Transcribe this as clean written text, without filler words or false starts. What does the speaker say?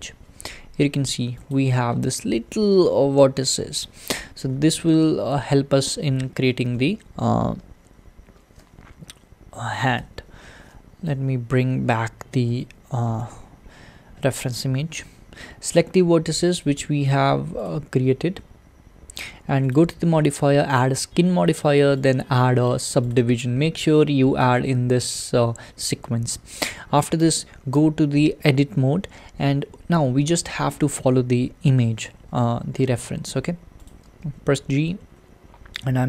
Here you can see we have this little vertices, so this will help us in creating the hand. Let me bring back the reference image. Select the vertices which we have created and go to the modifier, add a skin modifier, then add a subdivision. Make sure you add in this sequence. After this, go to the edit mode, and now we just have to follow the image, the reference. Okay, press G, and I'm